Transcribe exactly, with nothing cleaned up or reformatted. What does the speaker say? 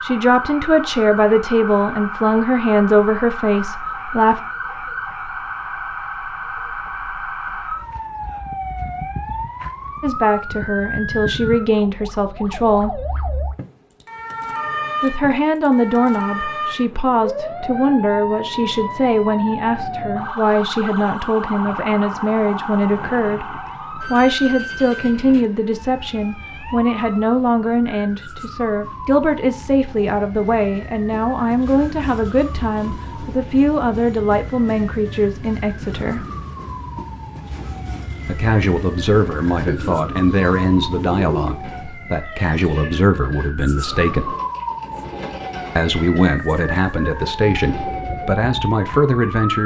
She dropped into a chair by the table and flung her hands over her face, laughing. His back to her until she regained her self-control. With her hand on the doorknob, she paused to wonder what she should say when he asked her why she had not told him of Anna's marriage when it occurred, why she had still continued the deception when it had no longer an end to serve. Gilbert is safely out of the way, and now I am going to have a good time with a few other delightful men creatures in Exeter. A casual observer might have thought, and there ends the dialogue. That casual observer would have been mistaken. As we went, what had happened at the station, but as to my further adventures,